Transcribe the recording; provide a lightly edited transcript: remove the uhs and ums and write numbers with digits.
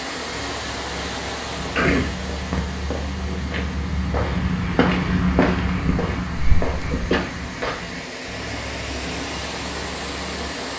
(no speech)